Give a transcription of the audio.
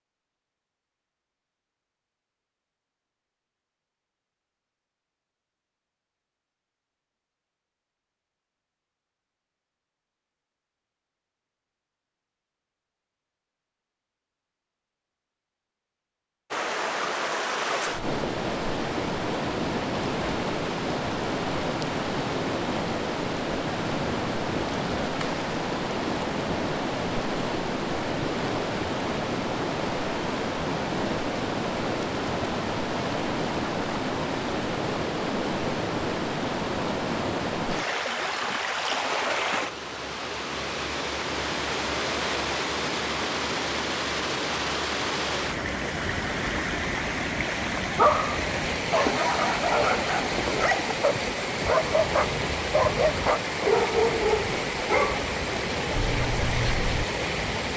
(no speech)